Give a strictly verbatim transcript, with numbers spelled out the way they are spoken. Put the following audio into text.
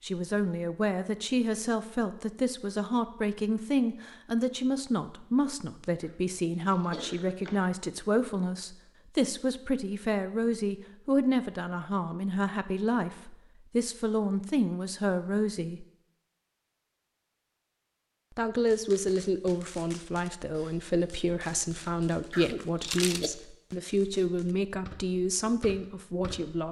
She was only aware that she herself felt that this was a heartbreaking thing, and that she must not, must not let it be seen how much she recognized its woefulness. This was pretty fair Rosie, who had never done a harm in her happy life. This forlorn thing was her Rosie. Douglas was a little overfond of life though, and Philip here hasn't found out yet what it means. The future will make up to you something of what you've lost.